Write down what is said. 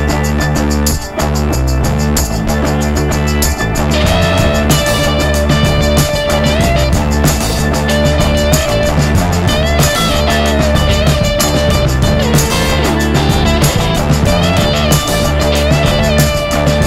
(no speech)